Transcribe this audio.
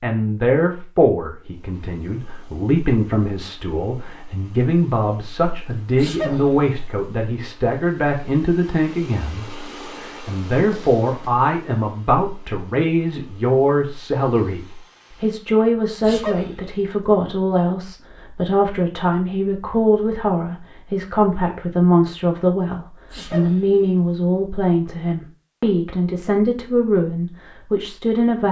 And therefore," he continued, leaping from his stool, and giving Bob such a dig in the waistcoat that he staggered back into the tank again, "and therefore I am about to raise your salary." His joy was so great that he forgot all else, but after a time he recalled with horror his compact with the monster of the well, and the meaning was all plain to him. He descended to a ruin which stood in a valley